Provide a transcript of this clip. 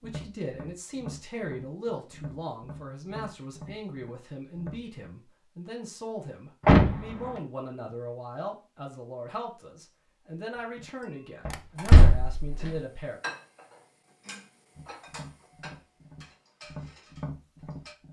which he did, and it seems tarried a little too long, for his master was angry with him and beat him, and then sold him. We moaned one another a while, as the Lord helped us, and then I returned again. Another asked me to knit a pair.